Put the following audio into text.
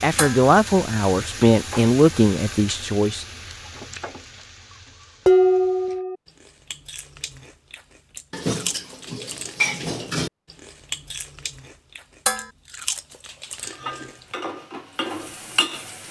After a delightful hour spent in looking at these choice